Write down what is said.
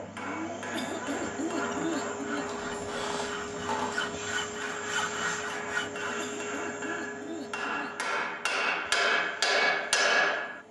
(no speech)